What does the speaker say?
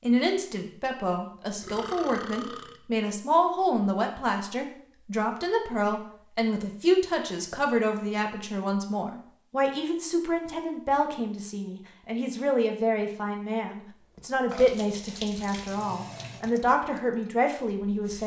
In an instant Beppo, a skillful workman, made a small hole in the wet plaster, dropped in the pearl, and with a few touches covered over the aperture once more. "Why, even Superintendent Bell came to see me, and he's really a very fine man. It's not a bit nice to faint after all, and the doctor hurt me dreadfully when he was